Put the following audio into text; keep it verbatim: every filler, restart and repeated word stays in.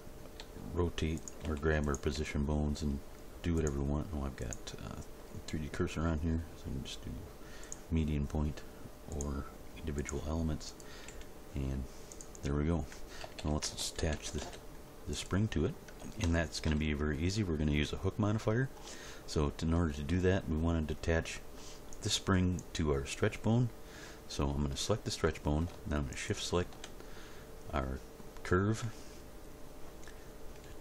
rotate or grab our position bones and do whatever we want. Oh, I've got uh, three D cursor on here, so I can just do median point or individual elements, and there we go. Now let's just attach the, the spring to it, and that's going to be very easy. We're going to use a hook modifier. So in order to do that, we want to attach the spring to our stretch bone. So I'm going to select the stretch bone, then I'm going to shift select our curve,